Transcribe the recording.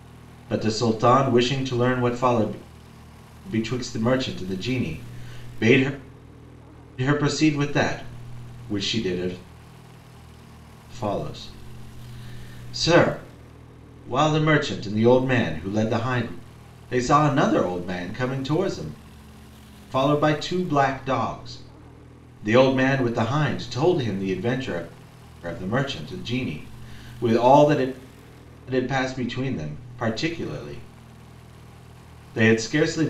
But the Sultan, wishing to learn what followed betwixt the merchant and the genie, bade her proceed with that, which she did as follows. Sir, while the merchant and the old man who led the hind, they saw another old man coming towards them, followed by 2 black dogs. The old man with the hind told him the adventure of the merchant and genie, with all that had passed between them, particularly. They had scarcely